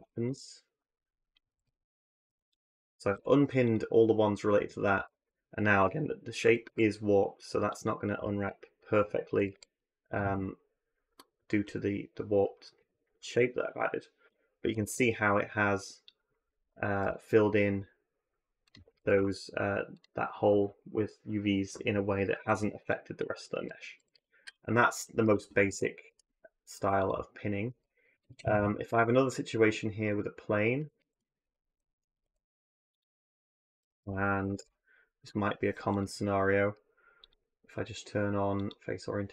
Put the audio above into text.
happens. So I've unpinned all the ones related to that, and now again the shape is warped, so that's not going to unwrap perfectly due to the warped shape that I've added. But you can see how it has filled in those that hole with UVs in a way that hasn't affected the rest of the mesh. And that's the most basic style of pinning. If I have another situation here with a plane, and this might be a common scenario, if I just turn on face orientation